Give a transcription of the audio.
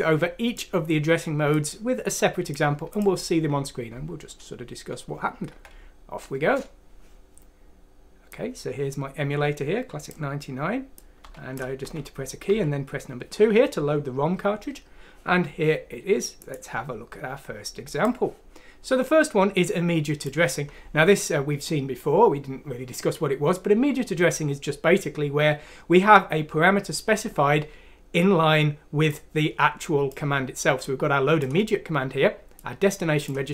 over each of the addressing modes with a separate example, and we'll see them on screen and we'll just sort of discuss what happened. Off we go. Okay, so here's my emulator here, Classic 99, and I just need to press a key and then press number 2 here to load the ROM cartridge, and here it is. Let's have a look at our first example. So the first one is immediate addressing. Now this we've seen before, we didn't really discuss what it was, but immediate addressing is just basically where we have a parameter specified in line with the actual command itself. So we've got our load immediate command here, our destination register